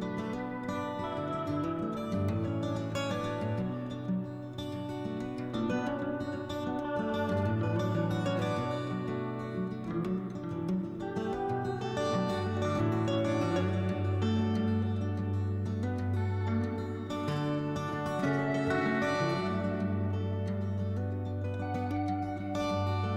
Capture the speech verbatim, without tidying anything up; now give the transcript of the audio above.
(no speech)